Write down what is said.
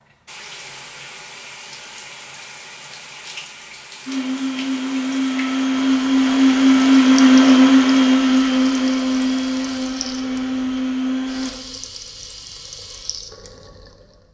(no speech)